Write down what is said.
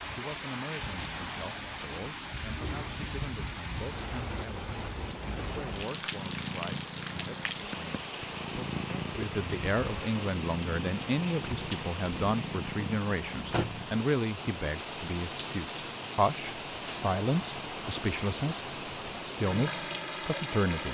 She was an American herself, after all, and perhaps she could understand both kinds of everything. Her work was right and left. Breathed the air of England longer than any of his people had done for 3 generations, and really he begged to be excused. Hush, silence, a speechlessness, stillness, of eternity.